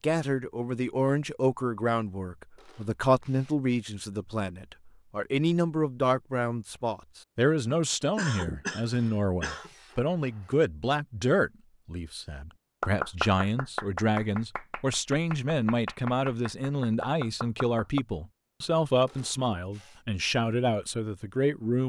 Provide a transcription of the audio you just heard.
scattered over the orange-ochre groundwork of the continental regions of the planet are any number of dark brown spots. There is no stone here, as in Norway, but only good black dirt, Leif said. Perhaps giants or dragons or strange men might come out of this inland ice and kill our people. Himself up and smiled and shouted out so that the great room